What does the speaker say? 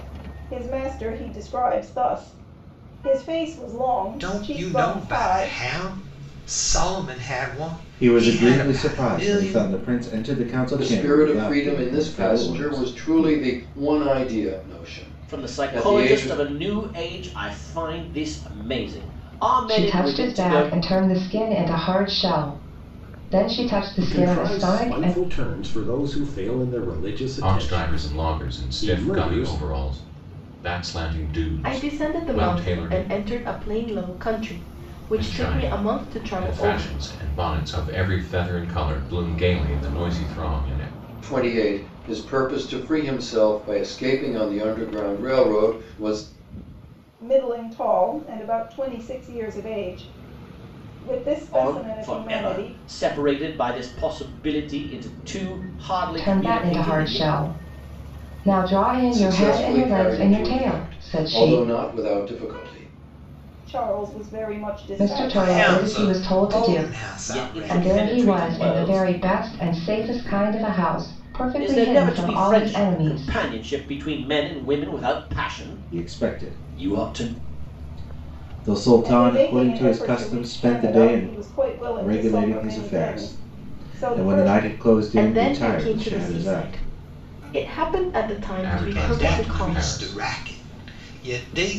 His master he describes thus. His face was long. Don't you know about a hound? Solomon had one. He was agreeably surprised when he found the prince entered the council chamber. The spirit of freedom in this passenger was truly the one idea notion. From the psychologist of a new age, I find this amazing. She touched his back and turned the skin into hard shell. Then she touched the skin of his stomach and turns for those who fail in their religious attention. Ox drivers and loggers in stiff gummy overalls. Back-slanting dudes. I descended the mountain and entered a plain low country, which took me a month to travel over. Fashions and bonnets of every feather and color bloom gaily in the noisy throng in it. 28. His purpose to free himself by escaping on the Underground Railroad was middling tall and about 26 years of age. With this specimen of humanity, separated by this possibility into two hardly turn that into hard shell. Now draw in your head and your legs and your tail, said she. Although not without difficulty. Charles was very much distracted. Mr. Toyo did as he was told to do, and there he was in the very best and safest kind of a house, perfectly hidden from all his enemies. Companionship between men and women without passion. He expected. You ought to. The Sultan, according to his custom, spent the day in regulating his affairs, and when the night had closed in, he retired to Shahrazad. It happened at the time to be perfectly calm.